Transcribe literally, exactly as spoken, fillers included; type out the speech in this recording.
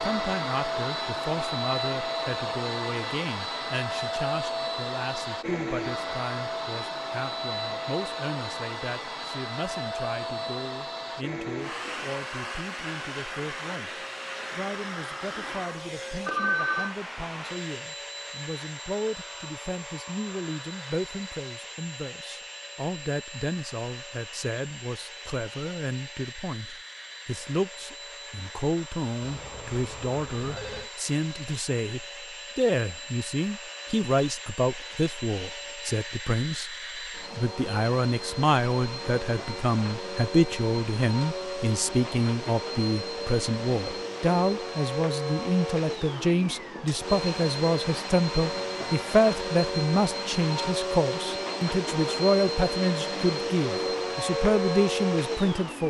Sometime after, the foster mother had to go away again, and she charged the lassie, who by this time was half-grown, most earnestly that she mustn't try to go into or to peep into the first room. Dryden was gratified with a pension of a hundred pounds a year, and was employed to defend his new religion both in prose and verse. All that Denísov had said was clever and to the point. His looks and cold tone to his daughter seemed to say, "There, you see, he writes about this war," said the prince, with the ironic smile that had become habitual to him in speaking of the present war. Dull as was the intellect of James, despotic as was his temper, he felt that he must change his course, which royal patronage could give. A superb edition was printed for